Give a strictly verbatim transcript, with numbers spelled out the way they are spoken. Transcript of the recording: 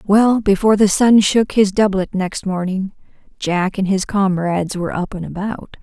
Well, before the sun shook his doublet next morning, Jack and his comrades were up and about.